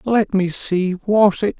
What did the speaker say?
Let me see what it